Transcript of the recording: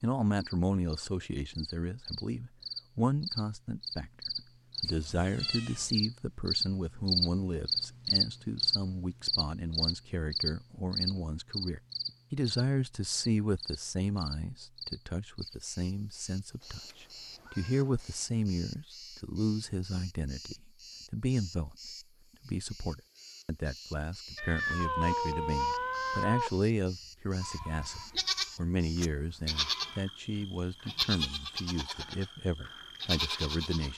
In all matrimonial associations there is, I believe, one constant factor, a desire to deceive the person with whom one lives as to some weak spot in one's character or in one's career. He desires to see with the same eyes, to touch with the same sense of touch, to hear with the same ears, to lose his identity, to be enveloped, to be supported. At that flask, apparently of nitrate of ink, but actually of prussic acid, for many years, and that she was determined to use it, if ever I discovered the nation.